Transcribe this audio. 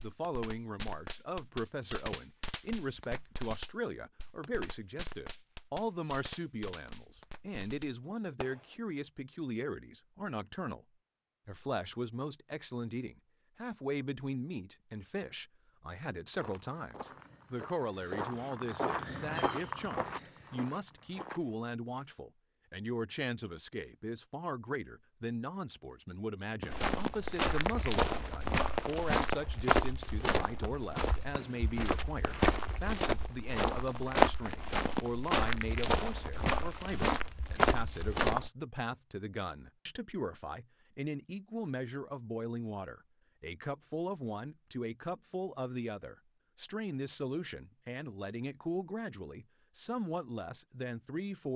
The following remarks of Professor Owen in respect to Australia are very suggestive. All the marsupial animals, and it is one of their curious peculiarities, are nocturnal. Their flesh was most excellent eating, halfway between meat and fish. I had it several times. The corollary to all this is that if charged, you must keep cool and watchful, and your chance of escape is far greater than non-sportsmen would imagine. Opposite the muzzle of the gun, or at such distance to the right or left as may be required, fasten the end of a black string or line made of horsehair or fiber, and pass it across the path to the gun. To purify in an equal measure of boiling water, a cupful of one to a cupful of the other. Strain this solution, and letting it cool gradually, somewhat less than 3/4